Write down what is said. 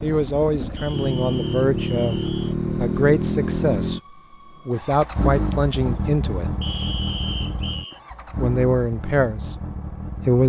He was always trembling on the verge of a great success without quite plunging into it. When they were in Paris, it was